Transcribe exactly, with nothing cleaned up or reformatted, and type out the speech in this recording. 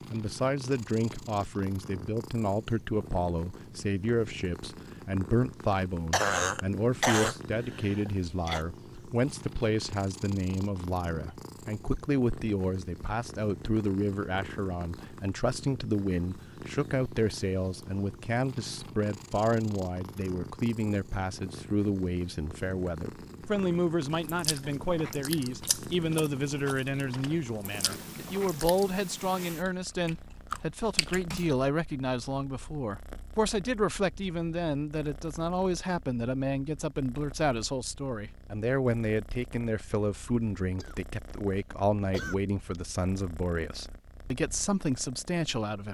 And besides the drink offerings, they built an altar to Apollo, savior of ships, and burnt thigh bone. And Orpheus dedicated his lyre, whence the place has the name of Lyra. And quickly with the oars they passed out through the river Acheron, and trusting to the wind, shook out their sails, and with canvas spread far and wide, they were cleaving their passage through the waves in fair weather. Friendly movers might not have been quite at their ease, even though the visitor had entered in the usual manner. You were bold, headstrong, and earnest, and had felt a great deal I recognized long before. Of course, I did reflect even then that it does not always happen that a man gets up and blurts out his whole story. And there, when they had taken their fill of food and drink, they kept awake all night waiting for the sons of Boreas. To get something substantial out of him.